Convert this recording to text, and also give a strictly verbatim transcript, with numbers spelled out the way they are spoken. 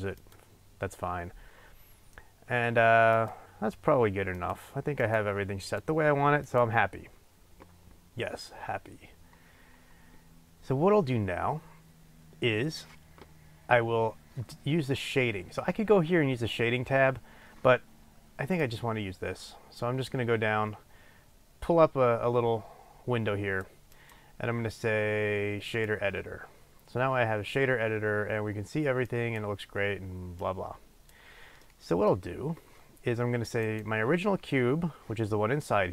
it. That's fine. And uh, that's probably good enough. I think I have everything set the way I want it, so I'm happy. Yes, happy. So what I'll do now is I will use the shading. So I could go here and use the shading tab, but I think I just want to use this. So I'm just going to go down, pull up a, a little window here, and I'm going to say shader editor. So now I have a shader editor and we can see everything and it looks great and blah blah. So what I'll do is I'm going to say my original cube, which is the one inside